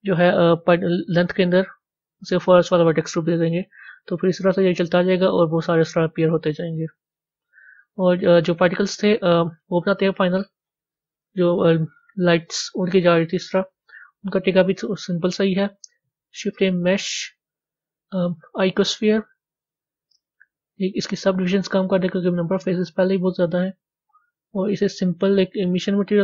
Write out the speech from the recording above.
जो है लेंथ के अंदर सिर्फ फर्स्ट वाला वर्टेक्स ग्रुप दे देंगे, तो फिर इस तरह से ये चलता जाएगा और वो सारे स्टार अपीयर होते जाएंगे। और जो पार्टिकल्स थे वो बनाते हैं फाइनल, जो लाइट्स उनकी जा रही थी इस तरह, उनका टिका भी सिंपल सही है, शिफ्ट मैश आइकोस्फीयर। इसकी सब डिविजन्स काम कर दें क्योंकि नंबर ऑफ फेजेस पहले ही बहुत ज़्यादा है, और इसे सिंपल एक इमिशन मटेरियल